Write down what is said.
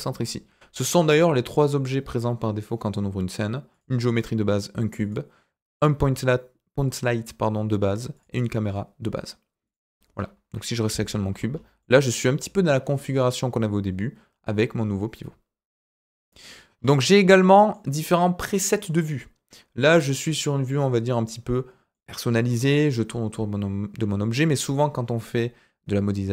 centre ici. Ce sont d'ailleurs les 3 objets présents par défaut quand on ouvre une scène. Une géométrie de base, un cube, un point light de base et une caméra de base. Voilà, donc si je resélectionne mon cube, là je suis un petit peu dans la configuration qu'on avait au début avec mon nouveau pivot. Donc j'ai également différents presets de vue. Là je suis sur une vue, on va dire, un petit peu personnalisée, je tourne autour de mon objet, mais souvent quand on fait de la modélisation,